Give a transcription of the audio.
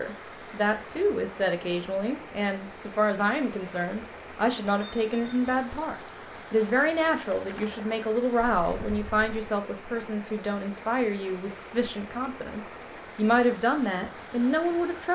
That, too, is said occasionally, and, so far as I am concerned, I should not have taken it in bad part. It is very natural that you should make a little row when you find yourself with persons who don't inspire you with sufficient confidence. You might have done that, and no one would have troubled you.